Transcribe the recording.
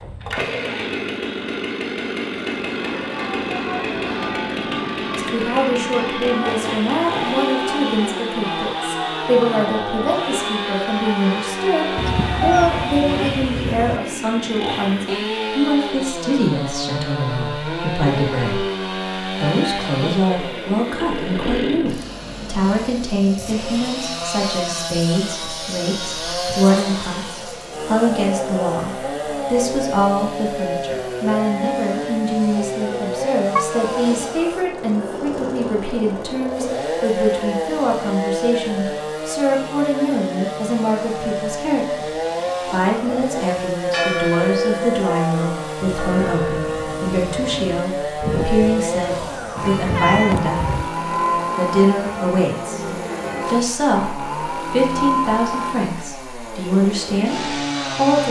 To provide a short previous or not, one of two things will take place. They will either prevent the speaker from being understood, or they will give him the air of Sancho Panza. "You are fastidious, Chateaurenaud," replied Debray. "Those clothes are well cut and quite new." The tower contained implements such as spades, rakes, watering pots, hung against the wall. This was all the furniture. Madame Weber ingeniously observes that these favorite and frequently repeated terms with which we fill our conversation serve ordinarily as a mark of people's character. 5 minutes afterwards, the doors of the drawing room were thrown open, and Bertuccio, appearing, said, with a violent effort, "The dinner awaits." "Just so. 15,000 francs. Do you understand?" All